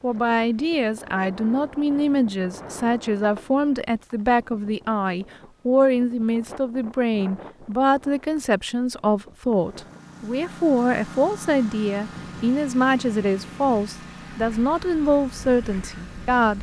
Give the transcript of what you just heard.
For by ideas, I do not mean images, such as are formed at the back of the eye, or in the midst of the brain, but the conceptions of thought. Wherefore, a false idea, inasmuch as it is false, does not involve certainty. God,